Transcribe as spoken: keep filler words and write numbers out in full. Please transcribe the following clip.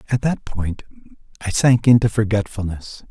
At that point, I sank into forgetfulness.